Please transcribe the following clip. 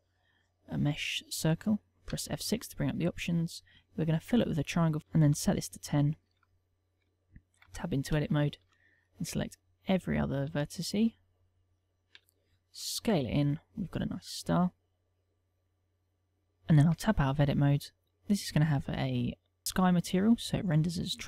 a mesh circle. Press F6 to bring up the options. We're going to fill it with a triangle and then set this to 10. Tab into edit mode and select every other vertice. Scale it in. We've got a nice star. And then I'll tab out of edit mode. This is going to have a sky material, so it renders as